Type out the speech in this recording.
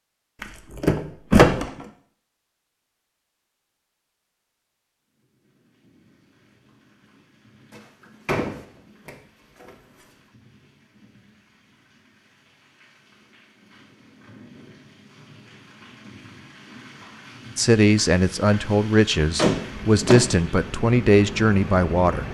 Cities and its untold riches was distant but 20 days' journey by water.